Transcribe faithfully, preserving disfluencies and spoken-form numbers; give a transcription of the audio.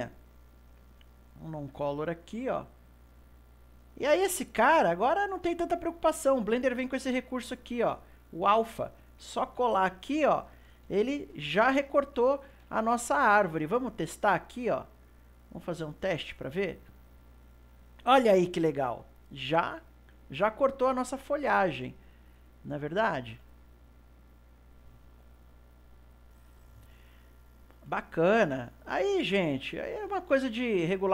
Um non-color aqui, ó. E aí esse cara, agora não tem tanta preocupação. O Blender vem com esse recurso aqui, ó. O alpha. Só colar aqui, ó. Ele já recortou a nossa árvore. Vamos testar aqui, ó. Vamos fazer um teste para ver. Olha aí que legal. Já, já cortou a nossa folhagem. Não é verdade? Bacana. Aí, gente, aí é uma coisa de regular.